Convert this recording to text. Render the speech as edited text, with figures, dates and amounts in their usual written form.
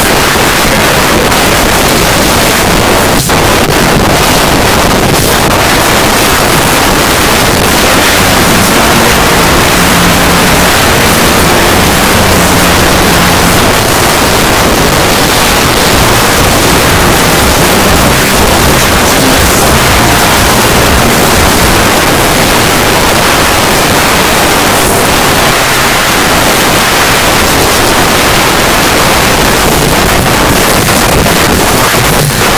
(no speech)